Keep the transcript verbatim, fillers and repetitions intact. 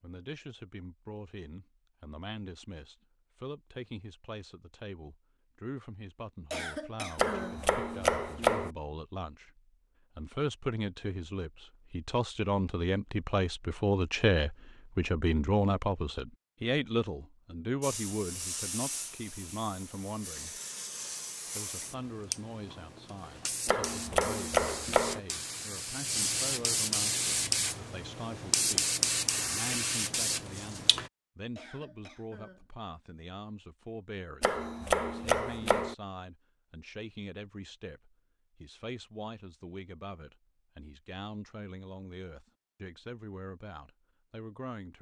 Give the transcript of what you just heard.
When the dishes had been brought in, and the man dismissed, Philip, taking his place at the table, drew from his buttonhole a flower which had been picked out of his water bowl at lunch, and first putting it to his lips, he tossed it on to the empty place before the chair which had been drawn up opposite. He ate little, and do what he would, he could not keep his mind from wandering. There was a thunderous noise outside, such as the waves of a cave. There were passions so overmastering that they stifled speech. Man seemed back to the animal. Then Philip was brought up the path in the arms of four bearers, his head hanging aside and shaking at every step, his face white as the wig above it, and his gown trailing along the earth. Objects everywhere about. They were growing to